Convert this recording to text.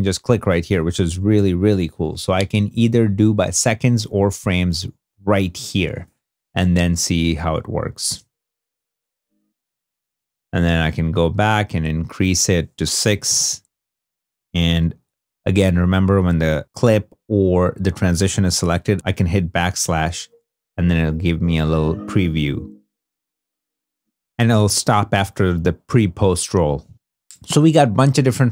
just click right here, which is really, really cool. So I can either do by seconds or frames right here and then see how it works. And then I can go back and increase it to 6. And again, remember when the clip or the transition is selected, I can hit backslash and then it'll give me a little preview. And it'll stop after the pre-post roll. So we got a bunch of different